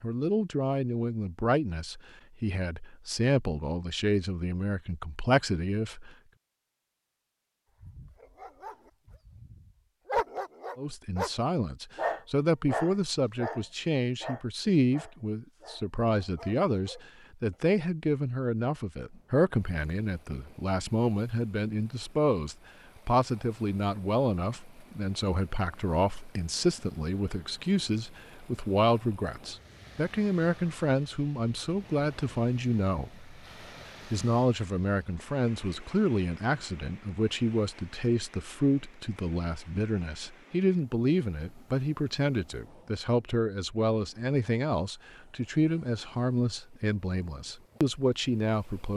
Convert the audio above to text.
her little dry New England brightness. He had sampled all the shades of the American complexity of most in silence, so that before the subject was changed, he perceived, with surprise at the others, that they had given her enough of it. Her companion, at the last moment, had been indisposed, positively not well enough, and so had packed her off insistently with excuses, with wild regrets. Respecting American friends whom I'm so glad to find you know. His knowledge of American friends was clearly an accident of which he was to taste the fruit to the last bitterness. He didn't believe in it, but he pretended to. This helped her, as well as anything else, to treat him as harmless and blameless. This was what she now proposed.